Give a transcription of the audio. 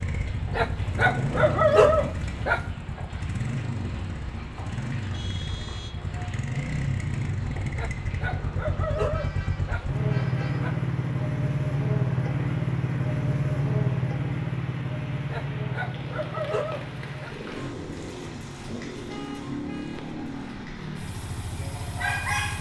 (no speech)